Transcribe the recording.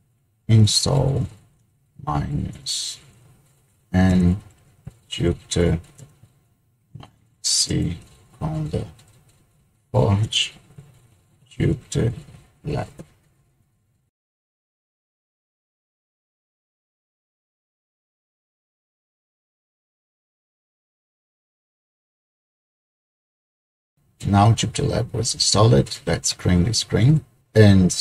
install minus N Jupyter C Conda Forge Jupyter Lab. Now Jupyter Lab was installed. Let's clean the screen and